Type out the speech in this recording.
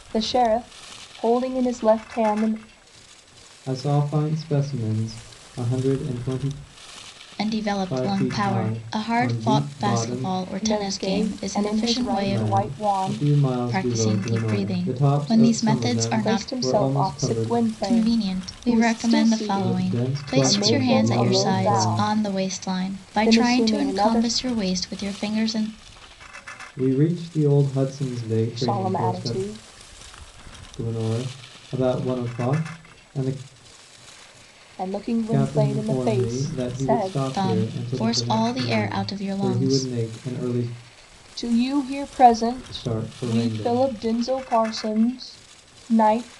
The sheriff, holding in his left hand I saw fine specimens, 120 and developed lung power. A hard-fought basketball or tennis game is an efficient way of practicing deep breathing. When these methods are not convenient, we recommend the following. Place your hands at your sides on the waistline by trying to encompass your waist with your fingers and... We reached the old Hudson's Bay training post at Glenora about 1 o'clock, and looking Gwynplaine in the face, said, "Thumb, force all the air out of your lungs." To you here present, we, Philip Dinsel Parsons, Knight